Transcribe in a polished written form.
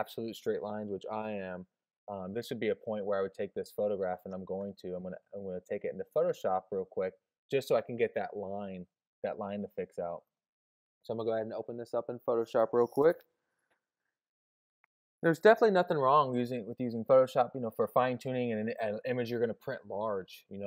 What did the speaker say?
absolute straight lines, which I am, this would be a point where I would take this photograph, and I'm going to take it into Photoshop real quick, just so I can get that line to fix out. So I'm gonna go ahead and open this up in Photoshop real quick. There's definitely nothing wrong with using Photoshop, for fine tuning and an image you're gonna print large.